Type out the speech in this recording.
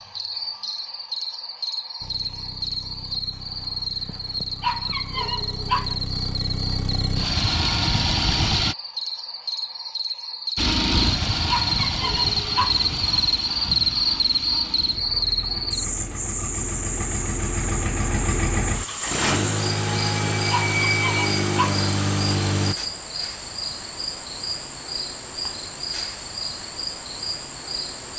(no speech)